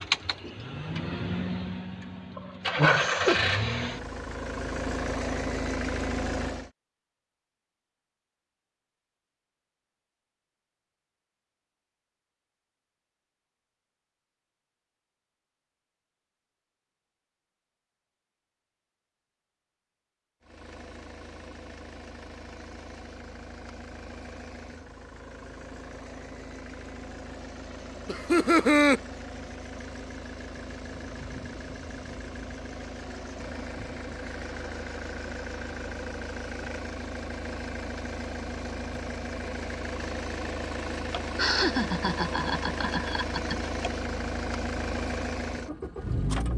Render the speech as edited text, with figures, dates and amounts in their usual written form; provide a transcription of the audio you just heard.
(no speech)